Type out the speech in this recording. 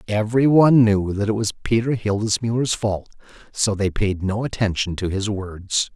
Everyone knew that it was Peter Hildesmuller's fault, so they paid no attention to his words.